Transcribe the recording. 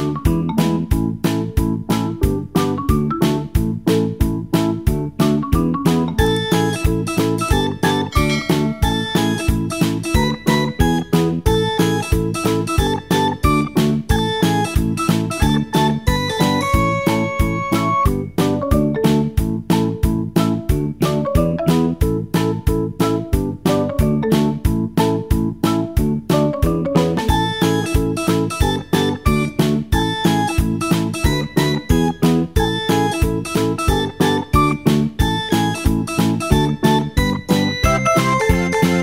(no speech)